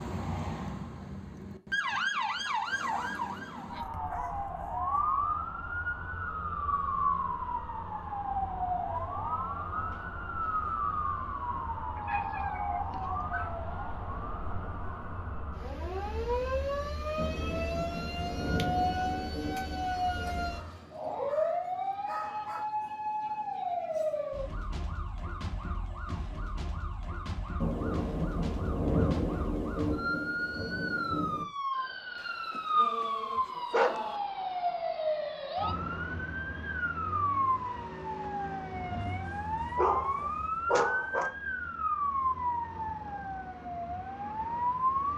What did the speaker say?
(no speech)